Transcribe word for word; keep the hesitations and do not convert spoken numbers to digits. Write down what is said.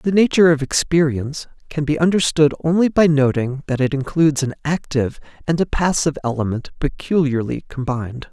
The nature of experience can be understood only by noting that it includes an active and a passive element peculiarly combined.